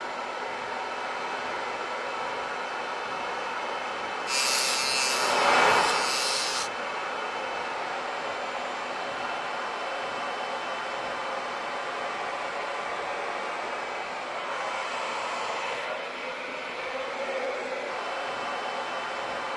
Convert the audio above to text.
(no speech)